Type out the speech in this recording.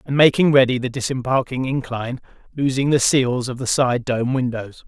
and making ready the disembarking incline, losing the seals of the side dome windows.